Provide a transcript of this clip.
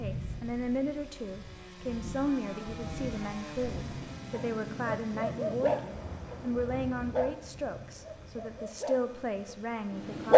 face, and in a minute or two came so near that he could see the men clearly, for they were clad in knightly war gear, and were laying on great strokes, so that the still place rang with the cry.